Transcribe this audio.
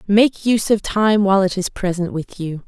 Make use of time while it is present with you.